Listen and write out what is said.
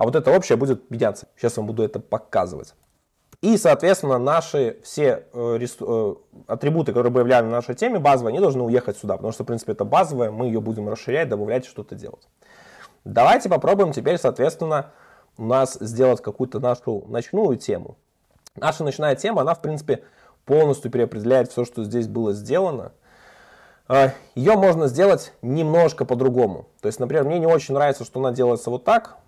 а вот это общее будет меняться. Сейчас я вам буду это показывать. И, соответственно, наши все атрибуты, которые появляются на нашей теме, базовые, они должны уехать сюда, потому что, в принципе, это базовое, мы ее будем расширять, добавлять, что-то делать. Давайте попробуем теперь, соответственно, у нас сделать какую-то нашу ночную тему. Наша ночная тема, она, в принципе, полностью переопределяет все, что здесь было сделано. Ее можно сделать немножко по-другому. То есть, например, мне не очень нравится, что она делается вот так.